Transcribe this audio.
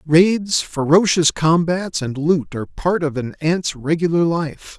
Raids, ferocious combats, and loot are part of an ant's regular life.